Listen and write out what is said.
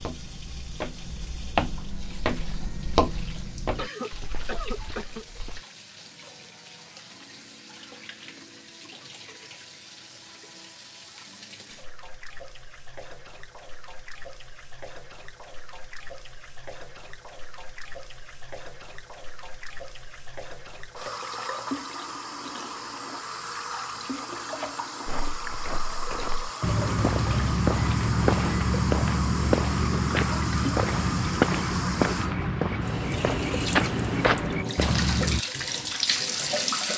(no speech)